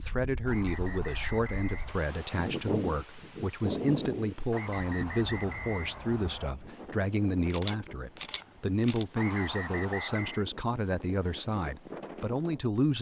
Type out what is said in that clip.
threaded her needle with a short end of thread attached to the work, which was instantly pulled by an invisible force through the stuff, dragging the needle after it. The nimble fingers of the little seamstress caught it at the other side, but only to lose